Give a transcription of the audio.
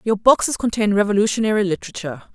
Your boxes contain revolutionary literature.